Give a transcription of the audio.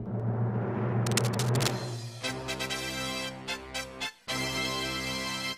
(no speech)